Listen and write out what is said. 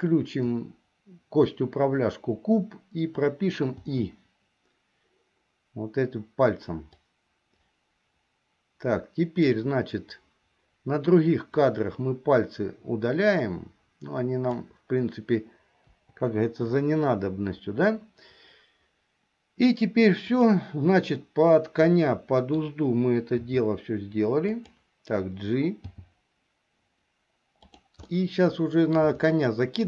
Включим кость-управляшку куб и пропишем И. Вот этим пальцем. Так, теперь, значит, на других кадрах мы пальцы удаляем. Ну, они нам, в принципе, как говорится, за ненадобностью, да? И теперь все, значит, под коня, под узду мы это дело все сделали. Так, G. И сейчас уже на коня закидываем.